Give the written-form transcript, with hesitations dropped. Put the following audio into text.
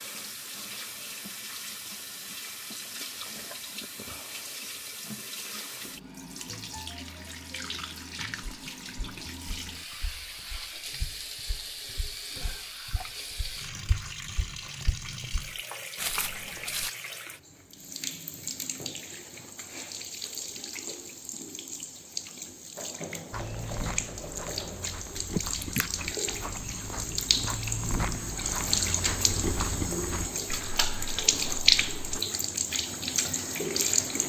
(no speech)